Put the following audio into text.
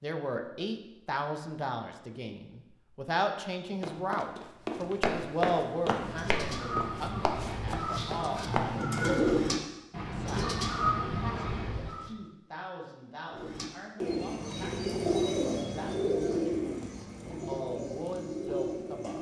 there were $8,000 to gain without changing his route, for which it was well worth